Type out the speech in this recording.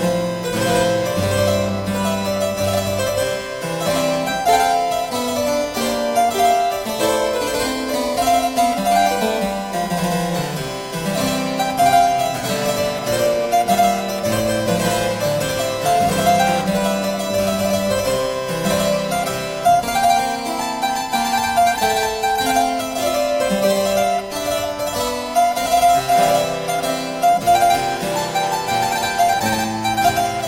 (no speech)